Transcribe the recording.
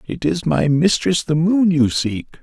It is my mistress the moon you seek.